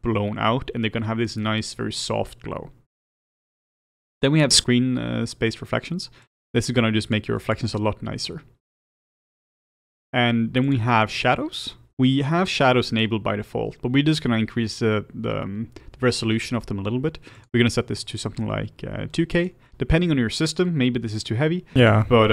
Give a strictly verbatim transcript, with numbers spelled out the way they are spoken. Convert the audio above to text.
blown out, and they're going to have this nice, very soft glow. Then we have screen uh, space reflections. This is going to just make your reflections a lot nicer. And then we have shadows. We have shadows enabled by default, but we're just going to increase the, the, um, the resolution of them a little bit. We're going to set this to something like uh, two K. Depending on your system, maybe this is too heavy. Yeah. But